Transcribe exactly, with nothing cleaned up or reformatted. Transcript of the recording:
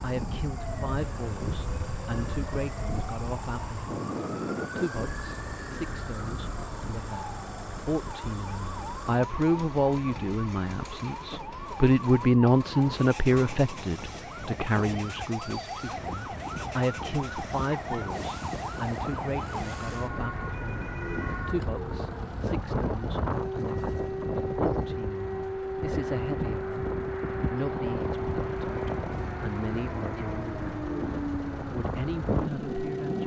I have killed five boars, and two great ones got off after falling. Two bucks, six does, and a hen. Fourteen in all. I approve of all you do in my absence, but it would be nonsense and appear affected to carry your scruples too far. I have killed five boars, and two great ones got off after falling. Two bucks, six does, and a hen. Fourteen in all. This is a heavy error. Nobody eats without a total, and many are drawn down. Would any one have appeared angelic?